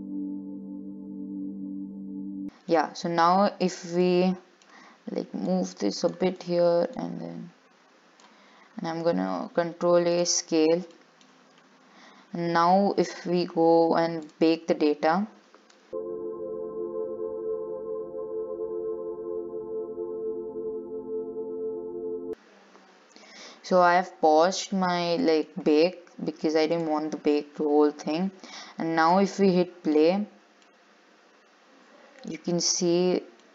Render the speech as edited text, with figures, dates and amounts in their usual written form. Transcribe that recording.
Yeah, so now if we like move this a bit here, and I'm gonna control A scale. Now if we go and bake the data, so I have paused my like bake because I didn't want to bake the whole thing. And now if we hit play, you can see